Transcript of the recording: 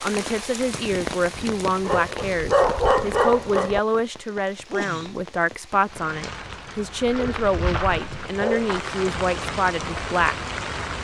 On the tips of his ears were a few long black hairs. His coat was yellowish to reddish-brown, with dark spots on it. His chin and throat were white, and underneath he was white spotted with black.